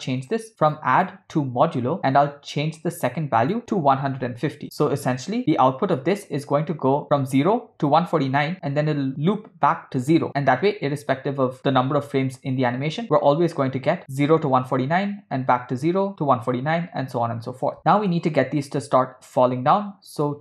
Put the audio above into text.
change this from add to modulo, and I'll change the second value to 150. So essentially the output of this is going to go from 0 to 149, and then it'll loop back to 0. And that way, irrespective of the number of frames in the animation, we're always going to get 0 to 149 and back to 0 to 149 and so on and so forth. Now we need to get these to start falling down. So